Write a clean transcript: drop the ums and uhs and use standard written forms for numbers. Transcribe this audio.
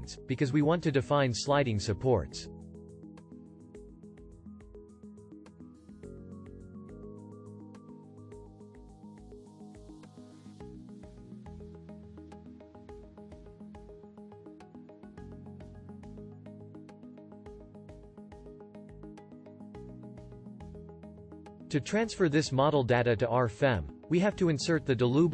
because we want to define sliding supports. To transfer this model data to RFEM, we have to insert the Deliverable